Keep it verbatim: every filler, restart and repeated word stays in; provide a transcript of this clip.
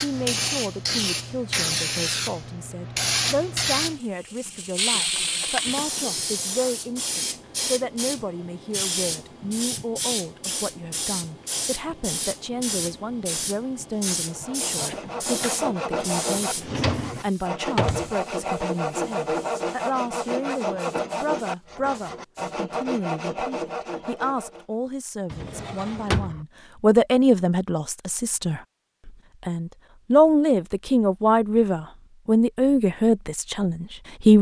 He made sure the king would kill Xiongzhe for his fault and said, "Don't stand here at risk of your life, but march off this very instant, so that nobody may hear a word, new or old, of what you have done." It happened that Xiongzhe was one day throwing stones on the seashore with the son of the king's neighbours, and by chance broke his companion's head. At last, hearing the words, "Brother, brother," continually repeated, he asked all his servants, one by one, whether any of them had lost a sister. And, "Long live the king of Wide River!" When the ogre heard this challenge, he